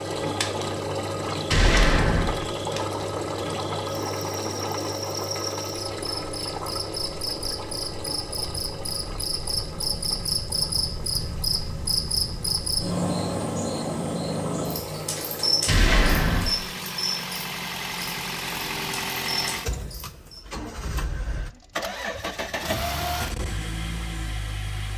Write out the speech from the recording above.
(no speech)